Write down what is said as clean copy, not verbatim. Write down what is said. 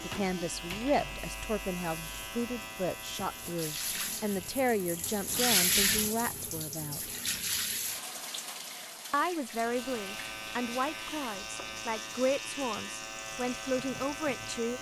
The canvas ripped as Torpenhow's booted foot shot through, and the terrier jumped down thinking rats were about. I was very blue, and white clouds, like great swans, went floating over it too.